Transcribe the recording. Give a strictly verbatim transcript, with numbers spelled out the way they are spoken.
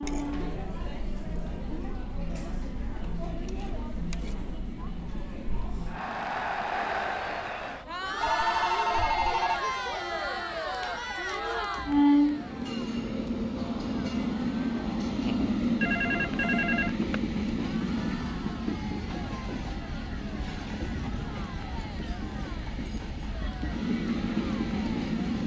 (no speech)